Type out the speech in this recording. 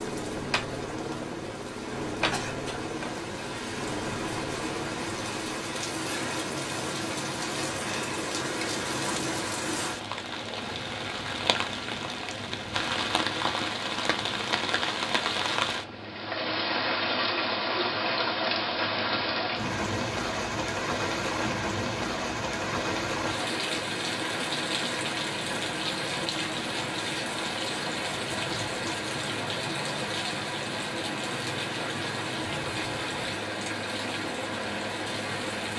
(no speech)